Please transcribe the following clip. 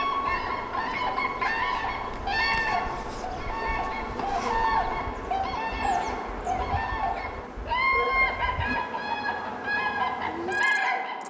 (no speech)